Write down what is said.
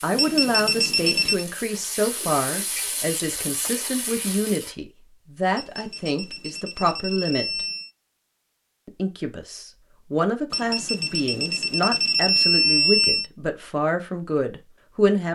I would allow the state to increase so far as is consistent with unity. That, I think, is the proper limit. Incubus, one of a class of beings not absolutely wicked, but far from good, who inhabit